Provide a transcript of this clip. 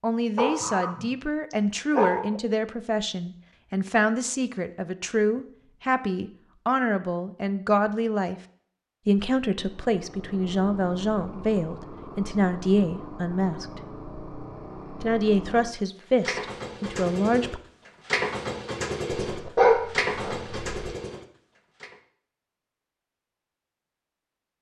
only they saw deeper and truer into their profession and found the secret of a true, happy, honorable, and godly life. The encounter took place between Jean Valjean, veiled, and Thénardier, unmasked. Thénardier thrust his fist into a large